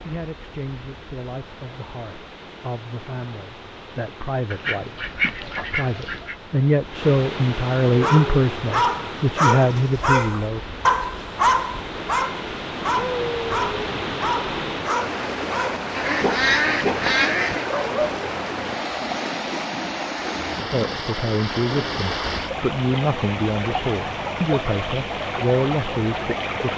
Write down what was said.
He had exchanged it for the life of the heart, of the family, that private life, private, and yet so entirely impersonal, which he had hitherto remote. Preparing to resist them, but knew nothing beyond his horse. Dear paper, very luckily